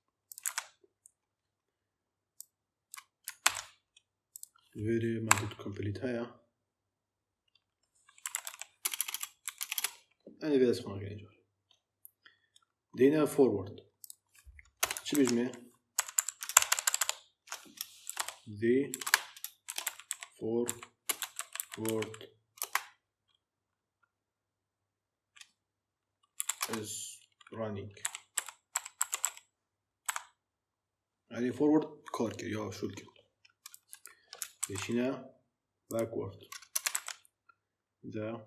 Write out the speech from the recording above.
Vede, ma tutto completare. أنا بس اسمع كذا جوال. دينا forward. شو بيجمع؟ the forward is running. يعني forward كار كده يا شو الكل. ليش هنا backward. the